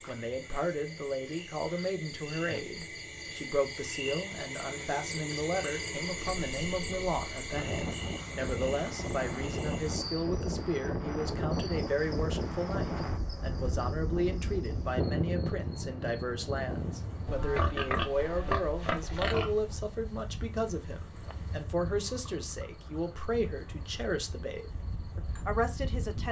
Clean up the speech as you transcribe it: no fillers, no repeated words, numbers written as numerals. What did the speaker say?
When they had parted, the lady called a maiden to her aid. She broke the seal, and unfastening the letter, came upon the name of Milon at the head. Nevertheless, by reason of his skill with the spear, he was counted a very worshipful knight, and was honourably entreated by many a prince in divers lands. Whether it be a boy or girl, his mother will have suffered much because of him, and for her sister's sake he will pray her to cherish the babe. Arrested his attention